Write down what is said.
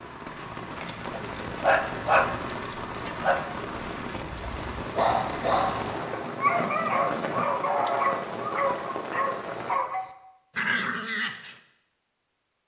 (no speech)